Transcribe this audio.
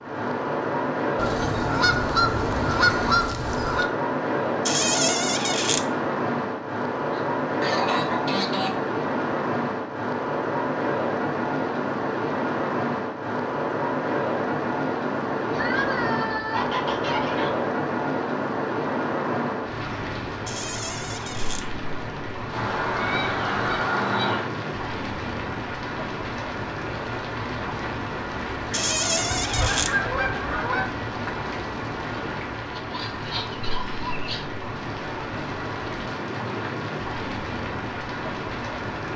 (no speech)